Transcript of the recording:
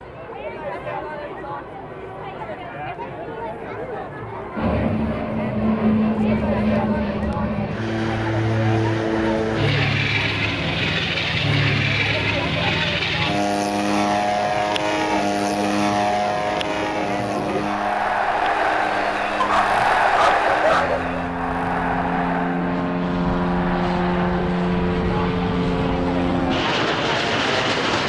(no speech)